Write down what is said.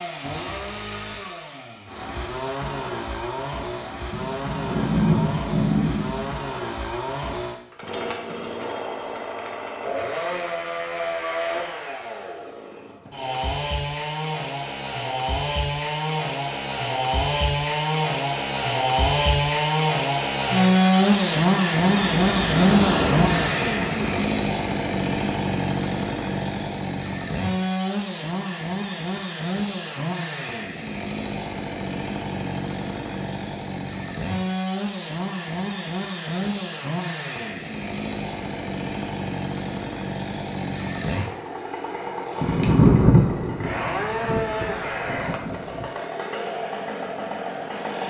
(no speech)